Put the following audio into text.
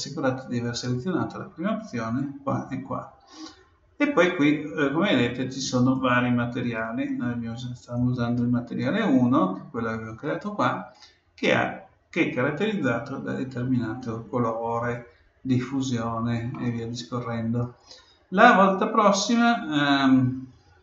assicurati di aver selezionato la prima opzione, qua e qua. E poi qui, come vedete, ci sono vari materiali. Noi stiamo usando il materiale 1, quello che abbiamo creato qua, che è caratterizzato da determinato colore, diffusione e via discorrendo. La volta prossima